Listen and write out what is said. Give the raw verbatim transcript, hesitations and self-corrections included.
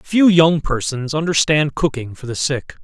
Few young persons understand cooking for the sick.